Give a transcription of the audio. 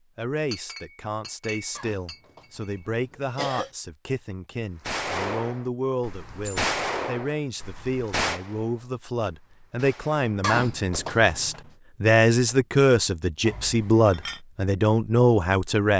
A race that can't stay still, so they break the hearts of kith and kin. They roam the world at will. They range the field and they rove the flood, and they climb the mountain's crest. Theirs is the curse of the gypsy blood, and they don't know how to rest.